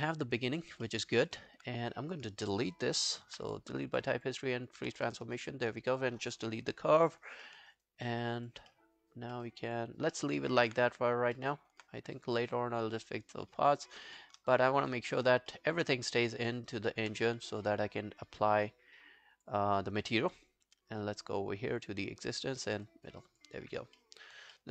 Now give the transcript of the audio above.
have the beginning, which is good, and I'm going to delete this. So delete by type history and freeze transformation. There we go, and just delete the curve. And now we can, let's leave it like that for right now. I think later on I'll just fix the parts, but I want to make sure that everything stays into the engine so that I can apply the material. And let's go over here to the existence and middle. There we go.